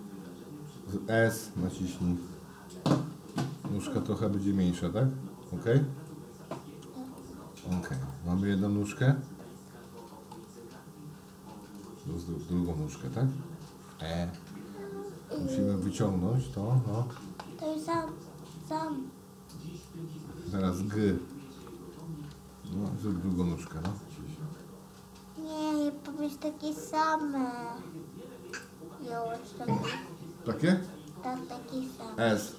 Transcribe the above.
S naciśnij. Nóżka trochę będzie mniejsza, tak? Ok? Ok. Mamy jedną nóżkę. Drugą nóżkę, tak? E. Musimy wyciągnąć to, no. To jest sam. Teraz G. No, zrób drugą nóżkę, no. Nie, powiedz takie same. Takie? Tak, takie same. S.